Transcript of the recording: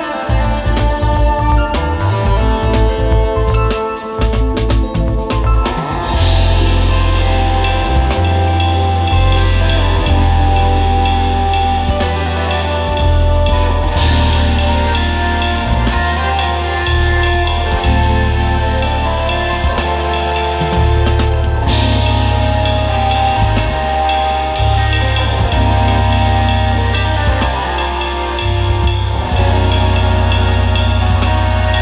(no speech)